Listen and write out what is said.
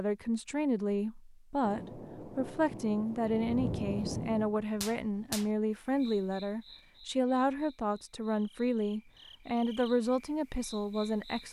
rather constrainedly, but reflecting that in any case Anna would have written a merely friendly letter, she allowed her thoughts to run freely, and the resulting epistle was an excellent